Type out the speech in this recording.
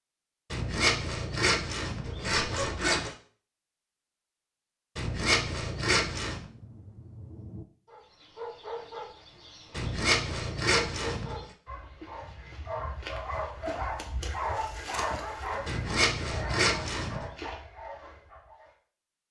(no speech)